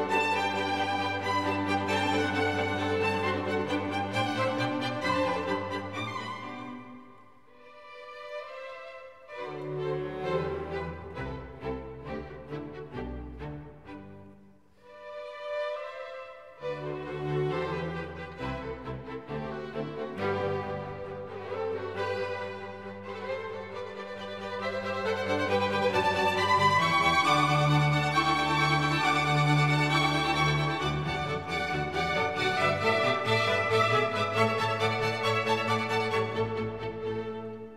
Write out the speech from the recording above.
(no speech)